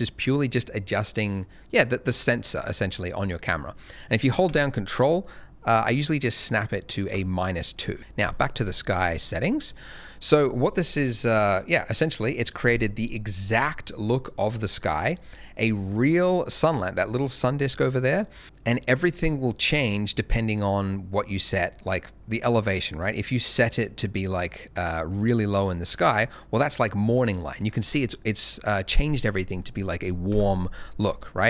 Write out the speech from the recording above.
is purely just adjusting, the sensor essentially on your camera. And if you hold down Control, I usually just snap it to a -2. Now back to the sky settings. So what this is, essentially it's created the exact look of the sky, a real sun lamp, that little sun disk over there, and everything will change depending on what you set, like the elevation, right? If you set it to be like really low in the sky, well, that's like morning light. And you can see it's changed everything to be like a warm look, right?